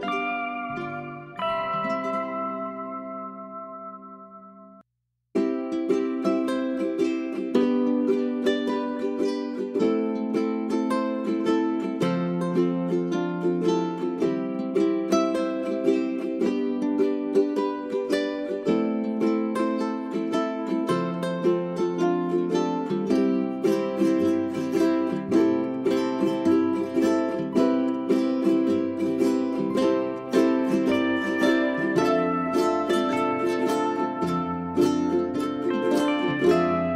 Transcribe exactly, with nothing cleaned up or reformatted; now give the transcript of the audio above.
(no speech)